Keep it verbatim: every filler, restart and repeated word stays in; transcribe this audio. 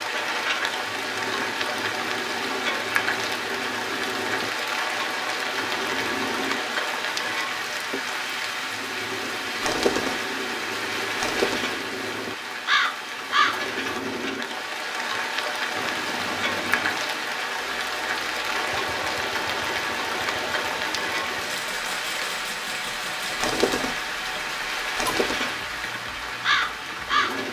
(no speech)